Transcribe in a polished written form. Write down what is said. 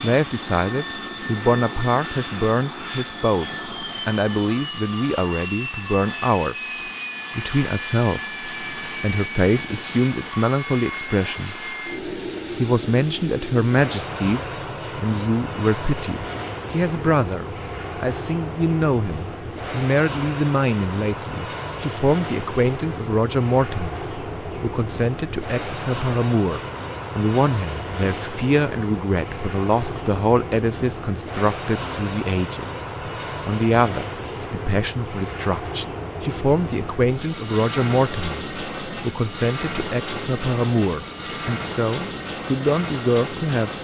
They have decided that Bonaparte has burned his boats, and I believe that we are ready to burn ours, between ourselves," and her face assumed its melancholy expression. "He was mentioned at her Majesty's, and you were pitied. He has a brother. I think you know him. He married Lise Meining lately. She formed the acquaintance of Roger Mortimer, who consented to act as her paramour. On the one hand, there is fear and regret for the loss of the whole edifice constructed through the ages. On the other is the passion for destruction. She formed the acquaintance of Roger Mortimer, who consented to act as her paramour, and so you don't deserve to have